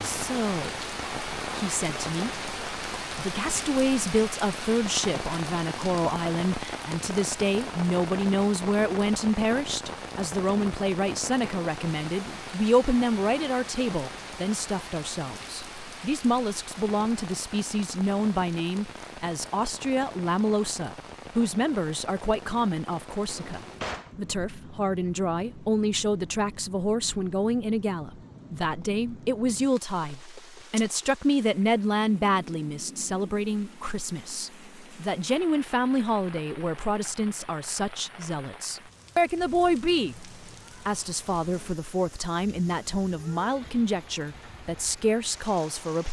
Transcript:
So, he said to me, the castaways built a third ship on Vanikoro Island, and to this day, nobody knows where it went and perished. As the Roman playwright Seneca recommended, we opened them right at our table, then stuffed ourselves. These mollusks belong to the species known by name as Ostrea lamellosa, whose members are quite common off Corsica. The turf, hard and dry, only showed the tracks of a horse when going in a gallop. That day, it was Yuletide, and it struck me that Ned Land badly missed celebrating Christmas. That genuine family holiday where Protestants are such zealots. "Where can the boy be?" asked his father for the 4th time in that tone of mild conjecture that scarce calls for reply.